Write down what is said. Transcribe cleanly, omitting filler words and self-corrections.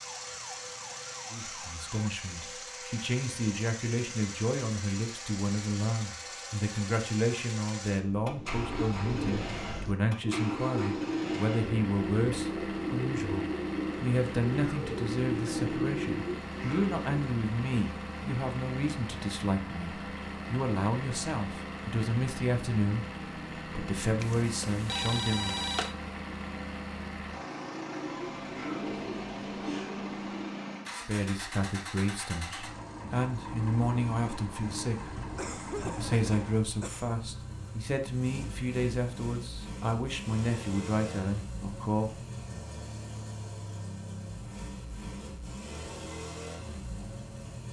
Astonishment. She changed the ejaculation of joy on her lips to one of alarm, and the congratulation of their long postponed meeting to an anxious inquiry whether he were worse than usual. "We have done nothing to deserve this separation. You are not angry with me. You have no reason to dislike me. You allow yourself." It was a misty afternoon, but the February sun shone dimly. Fairly scattered gravestones, and in the morning I often feel sick. Papa says I grow so fast. He said to me a few days afterwards, "I wish my nephew would write, Ellen, or call."